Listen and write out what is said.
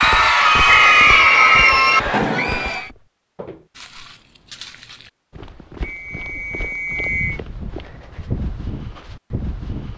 (no speech)